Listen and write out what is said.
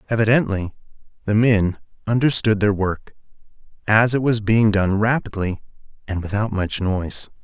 Evidently, the men understood their work, as it was being done rapidly and without much noise.